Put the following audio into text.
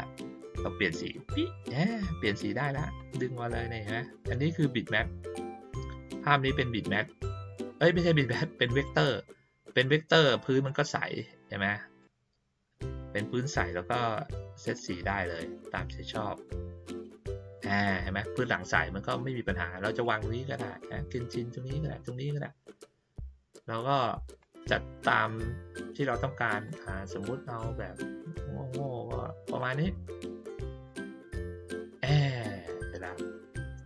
เราเปลี่ยนสีปิ๊เปลี่ยนสีได้แล้วดึงมาเลยเนี่ยเห็นไหมอันนี้คือบิตแมปภาพนี้เป็นบิตแมปไม่ใช่บิตแมปเป็นเวกเตอร์พื้นมันก็ใสใช่ไหมเป็นพื้นใสแล้วก็เซตสีได้เลยตามใจชอบเห็นไหมพื้นหลังใสมันก็ไม่มีปัญหาเราจะวางตรงนี้ก็ได้เกนชินตรงนี้ก็ได้ตรงนี้ก็ได้เราก็จัดตามที่เราต้องการสมมุติเอาแบบโง่ๆก็ประมาณนี้เวลา